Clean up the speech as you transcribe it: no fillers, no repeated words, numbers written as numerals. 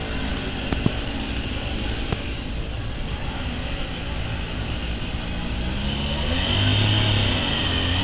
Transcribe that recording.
(no speech)